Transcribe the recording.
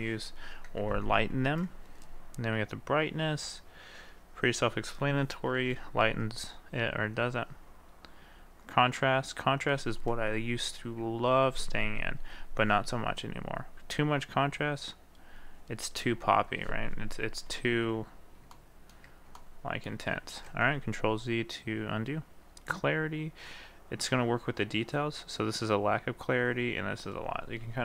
use or lighten them. And then we got the brightness, pretty self-explanatory, lightens it or doesn't. Contrast is what I used to love staying in, but not so much anymore. Too much contrast, it's too poppy, right? It's too like intense. Alright, Control Z to undo. Clarity, it's going to work with the details, so this is a lack of clarity and this is a lot. You can kind